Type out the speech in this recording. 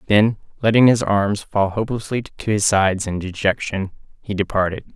Then, letting his arms fall hopelessly to his sides in dejection, he departed.